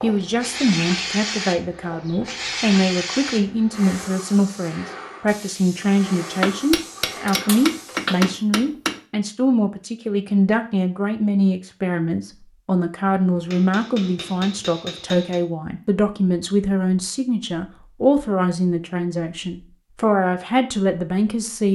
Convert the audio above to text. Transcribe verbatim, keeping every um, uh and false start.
He was just the man to captivate the Cardinals, and they were quickly intimate personal friends, practicing transmutation, alchemy, masonry, and still more particularly conducting a great many experiments on the Cardinal's remarkably fine stock of Tokay wine, the documents with her own signature authorising the transaction. For I've had to let the bankers see